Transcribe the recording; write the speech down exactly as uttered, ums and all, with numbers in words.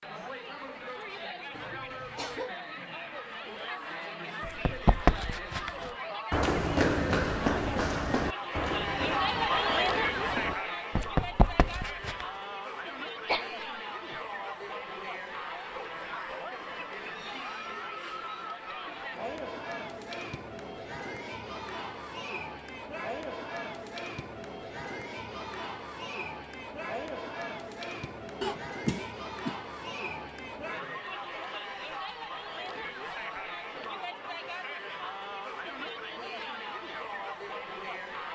(no speech)